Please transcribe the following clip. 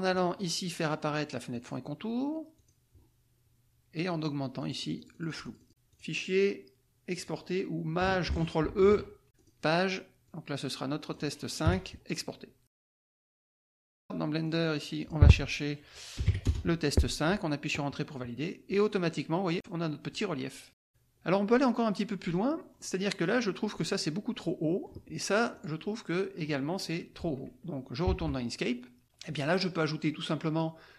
En allant ici faire apparaître la fenêtre fond et contour, et en augmentant ici le flou. Fichier exporté ou Maj CTRL E, page, donc là ce sera notre test 5, exporté. Dans Blender ici on va chercher le test 5, on appuie sur Entrée pour valider, et automatiquement, vous voyez, on a notre petit relief. Alors on peut aller encore un petit peu plus loin, c'est-à-dire que là je trouve que ça c'est beaucoup trop haut, et ça je trouve que également c'est trop haut. Donc je retourne dans Inkscape, et bien là je peux ajouter tout simplement